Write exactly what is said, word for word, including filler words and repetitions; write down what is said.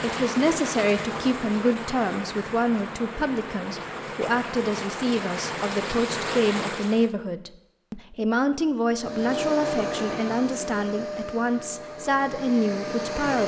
It was necessary to keep on good terms with one or two publicans who acted as receivers of the poached game of the neighborhood. A mounting voice of natural affection and understanding, at once sad and new, which paralleled